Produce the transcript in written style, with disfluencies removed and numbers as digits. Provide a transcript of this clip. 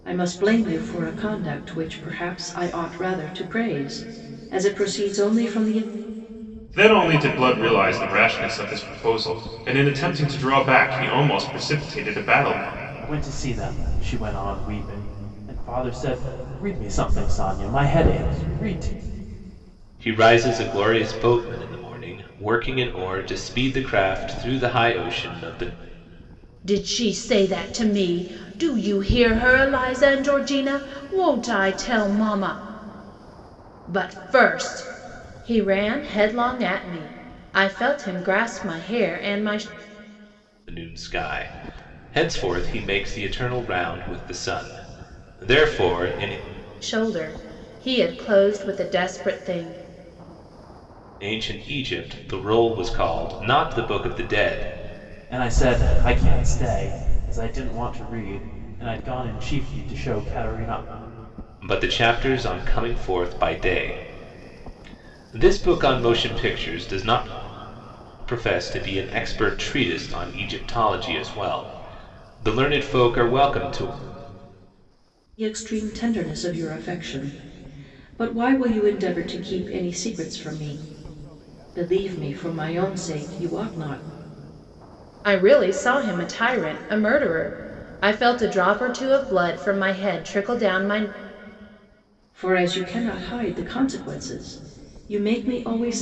I must blame you for a conduct which perhaps I ought rather to praise, as it proceeds only from the... Then only did Blood realize the rashness of this proposal, and in attempting to draw back he almost precipitated a battle. I went to see them, she went on weeping, and father said, "Read me something, Sonia, my head aches, read to me." He rises a glorious boatman in the morning, working an oar to speed the craft through the high ocean of the... Did she say that to me? Do you hear her, Eliza and Georgina? Won't I tell Mama? But first... He ran headlong at me. I felt him grasp my hair and my... The noon sky. Henceforth he makes the eternal round with the sun. Therefore, in... Shoulder, he had closed with a desperate thing. In ancient Egypt, the roll was called, not the Book of the Dead. And I said, I can't stay, as I didn't want to read, and I'd gone in chiefly to show Katerina. But the chapters on coming forth by day. This book on motion pictures does not profess to be an expert treatise on Egyptology as well. The learned folk are welcome to the extreme tenderness of your affection. But why will you endeavor to keep any secrets from me? Believe me, for my own sake, you ought not. I really saw him a tyrant, a murderer. I felt a drop or two of blood from my head trickle down my... For as you cannot hide the consequences, you make me always